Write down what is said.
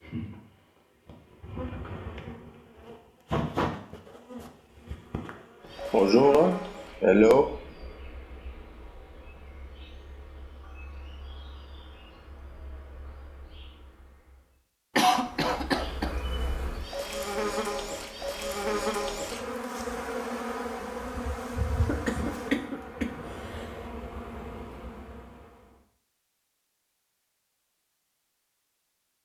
Bonjour. Hello.